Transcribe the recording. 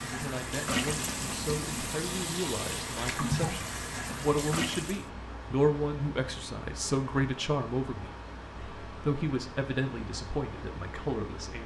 And I bet I wasn't so entirely realized my conception of what a woman should be, nor one who exercised so great a charm over me, though he was evidently disappointed at my colorless